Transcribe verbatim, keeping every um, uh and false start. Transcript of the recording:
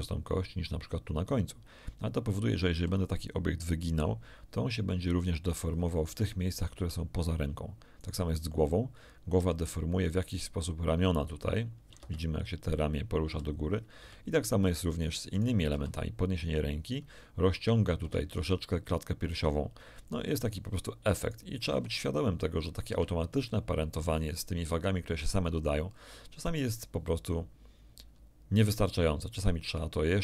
prostą kość niż na przykład tu na końcu. Ale to powoduje, że jeżeli będę taki obiekt wyginał, to on się będzie również deformował w tych miejscach, które są poza ręką. Tak samo jest z głową. Głowa deformuje w jakiś sposób ramiona tutaj. Widzimy, jak się te ramię porusza do góry. I tak samo jest również z innymi elementami. Podniesienie ręki rozciąga tutaj troszeczkę klatkę piersiową. No jest taki po prostu efekt. I trzeba być świadomym tego, że takie automatyczne parentowanie z tymi wagami, które się same dodają, czasami jest po prostu niewystarczające. Czasami trzeba to jeszcze